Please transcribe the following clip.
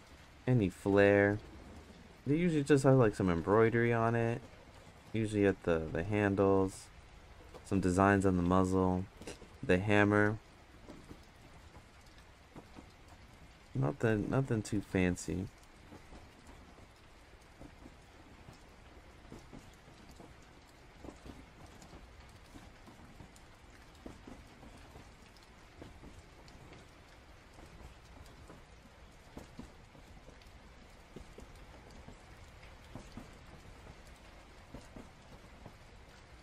any flair. They usually just have like some embroidery on it, usually at the handles, some designs on the muzzle, the hammer. Nothing too fancy.